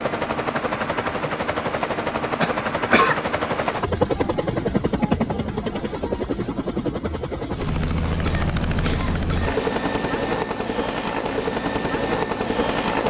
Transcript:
(no speech)